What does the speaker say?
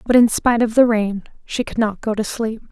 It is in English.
But in spite of the rain, she could not go to sleep.